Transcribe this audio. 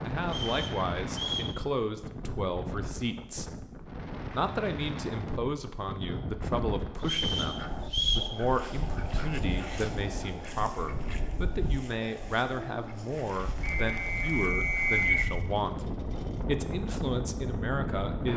I have likewise enclosed 12 receipts. Not that I need to impose upon you the trouble of pushing them with more importunity than may seem proper, but that you may rather have more than fewer than you shall want. Its influence in America is